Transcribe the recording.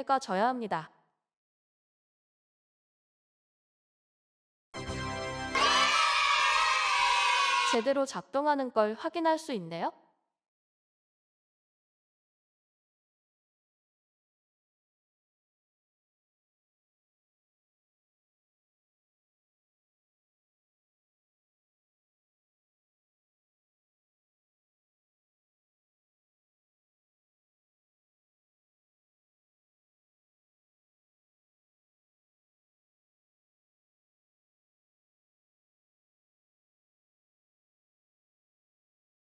꺼져야 합니다. 제대로 작동하는 걸 확인할 수 있네요.